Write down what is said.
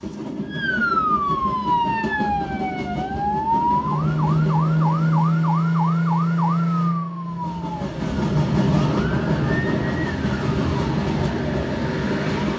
(no speech)